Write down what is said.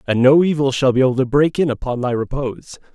and no evil shall be able to break in upon thy repose.